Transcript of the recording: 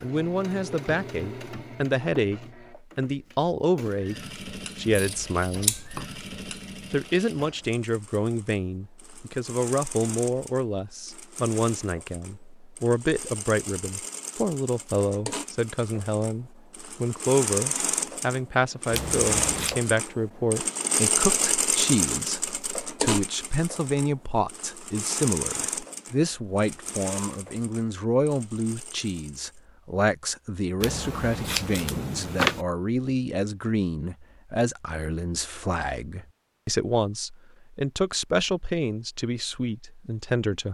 When one has the backache, and the headache, and the all-over ache, she added, smiling, there isn't much danger of growing vain because of a ruffle more or less on one's nightgown, or a bit of bright ribbon. Poor little fellow, said Cousin Helen, when Clover, having pacified Phil, came back to report. A cooked cheese, to which Pennsylvania pot is similar. This white form of England's royal blue cheese lacks the aristocratic veins that are really as green as Ireland's flag. At once, and took special pains to be sweet and tender to